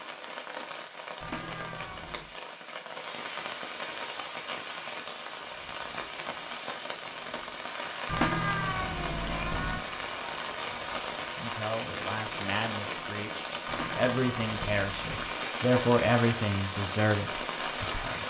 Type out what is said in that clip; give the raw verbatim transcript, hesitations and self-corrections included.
Until the last madness preached, everything perishes, therefore everything deserveth to perish.